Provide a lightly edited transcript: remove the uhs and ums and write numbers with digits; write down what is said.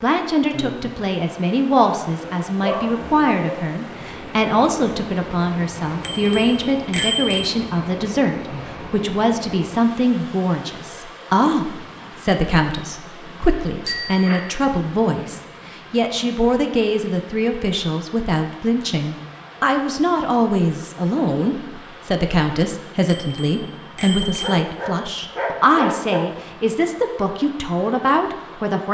Blanche undertook to play as many waltzes as might be required of her, and also took it upon herself the arrangement and decoration of the dessert, which was to be something gorgeous. "Ah!" said the Countess, quickly and in a troubled voice, yet she bore the gaze of the three officials without flinching. "I was not always alone," said the Countess, hesitantly, and with a slight flush. "I say, is this the book you told about, where the